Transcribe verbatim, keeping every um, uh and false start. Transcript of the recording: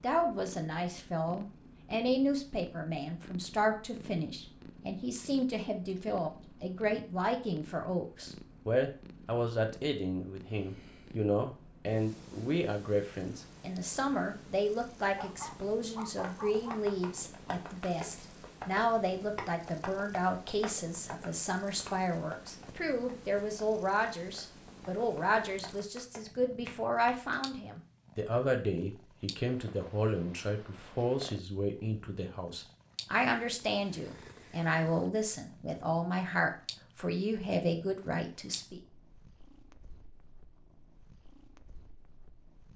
Dowd was a nice fellow, and a newspaper man from start to finish, and he seemed to have developed a great liking for Oakes. Well, I was at Ealing with him, you know, and we are great friends. In the summer, they looked like explosions of green leaves at the best. Now they looked like the burned out cases of the summer's fireworks. True, there was Old Rogers, but Old Rogers was just as good before I found him. The other day, he came to the hall and tried to force his way into the house. I understand you, and I will listen with all my heart, for you have a good right to speak.